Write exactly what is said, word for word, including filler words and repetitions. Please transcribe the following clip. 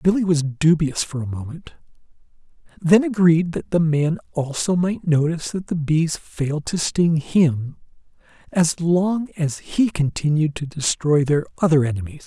Billy was dubious for a moment, then agreed that the man also might notice that the bees failed to sting him as long as he continued to destroy their other enemies.